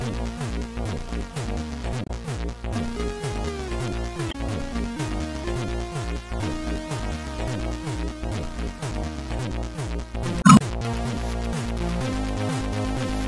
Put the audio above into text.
(no speech)